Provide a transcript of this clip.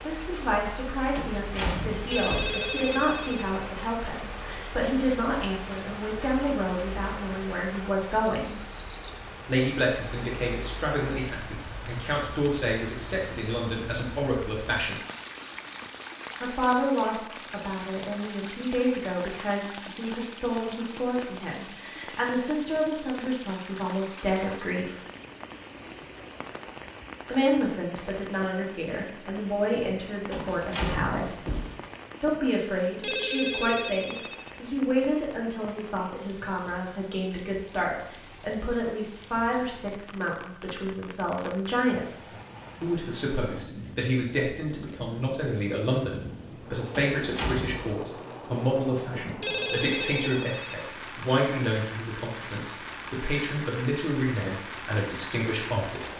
This advice surprised the young man a good deal, but he did not see how it could help him. But he did not answer and went down the road without knowing where he was going. Lady Blessington became extravagantly happy, and Count d'Orsay was accepted in London as an oracle of fashion. Her father lost a battle only a few days ago because he had stolen his sword from him, and the sister of the son herself was almost dead of grief. The man listened, but did not interfere, and the boy entered the court of the palace. "Don't be afraid, she is quite safe." He waited until he thought that his comrades had gained a good start, and put at least 5 or 6 mountains between themselves and the giants. Who would have supposed that he was destined to become not only a London, but a favourite at the British court, a model of fashion, a dictator of etiquette, widely known for his accomplishments, the patron of literary men and of distinguished artists.